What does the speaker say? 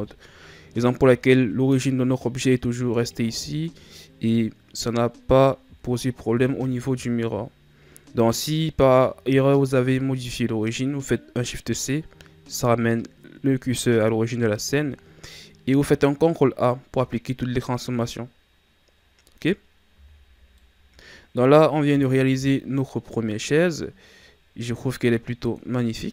Raison pour laquelle l'origine de notre objet est toujours restée ici et ça n'a pas posé problème au niveau du mirror. Donc si par erreur vous avez modifié l'origine, vous faites un Shift C, ça ramène le curseur à l'origine de la scène et vous faites un CTRL A pour appliquer toutes les transformations. Ok. Donc là on vient de réaliser notre première chaise. Je trouve qu'elle est plutôt magnifique.